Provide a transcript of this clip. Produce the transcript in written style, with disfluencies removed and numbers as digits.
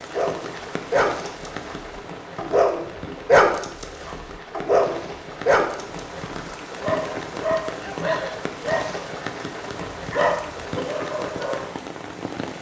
(no speech)